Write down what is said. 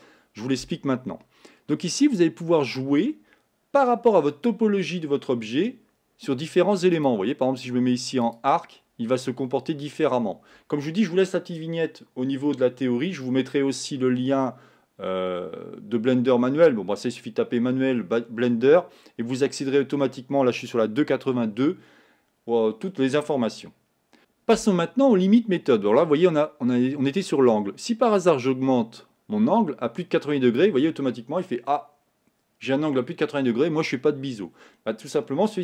Je vous l'explique maintenant. Donc ici, vous allez pouvoir jouer par rapport à votre topologie de votre objet sur différents éléments. Vous voyez, par exemple, si je me mets ici en arc, il va se comporter différemment. Comme je vous dis, je vous laisse la petite vignette au niveau de la théorie. Je vous mettrai aussi le lien de Blender manuel. Bon, ça, il suffit de taper manuel Blender et vous accéderez automatiquement, là je suis sur la 2.82, toutes les informations. Passons maintenant aux limites méthodes. Alors là, vous voyez, on était sur l'angle. Si par hasard j'augmente mon angle à plus de 80 degrés, vous voyez, automatiquement, il fait « Ah, j'ai un angle à plus de 80 degrés, moi je ne fais pas de biseau ». Tout simplement,